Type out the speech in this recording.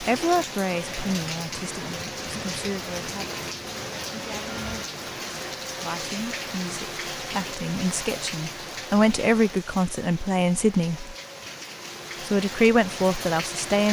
Everlast Gray's opinion on artistic music is considered very public. Writing, music, acting and sketching, and went to every good concert and play in Sydney. So a decree went forth that I was to stay in